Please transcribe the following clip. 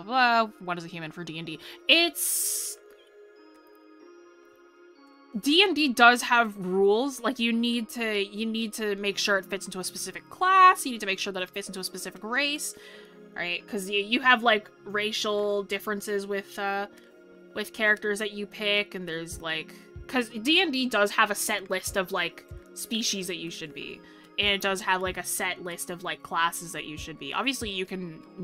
what is a human for D&D? It's... D&D does have rules. Like, you need to make sure it fits into a specific class. You need to make sure that it fits into a specific race, right? Because you have, like, racial differences with characters that you pick, and there's, like... Because D&D does have a set list of, like, species that you should be. And it does have, like, a set list of, like, classes that you should be. Obviously, you can